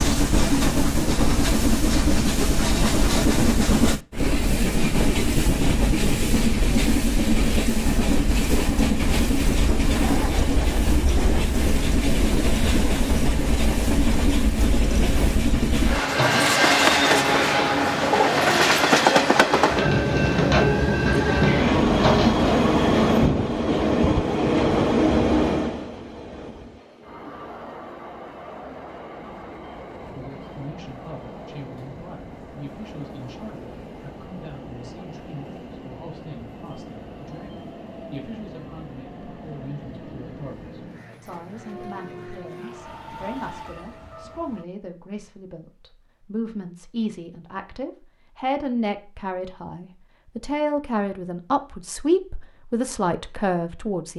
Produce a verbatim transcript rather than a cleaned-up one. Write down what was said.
Size and commanding appearance, very muscular, strongly though gracefully built, movements easy and active, head and neck carried high, the tail carried with an upward sweep with a slight curve towards the